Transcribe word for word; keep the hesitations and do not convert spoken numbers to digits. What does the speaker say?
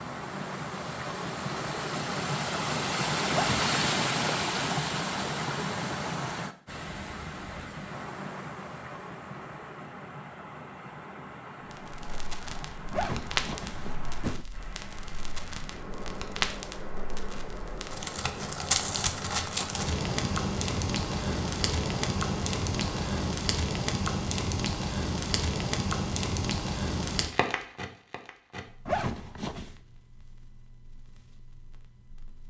(no speech)